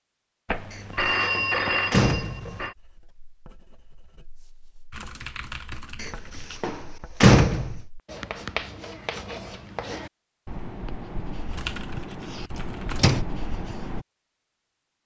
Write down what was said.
(no speech)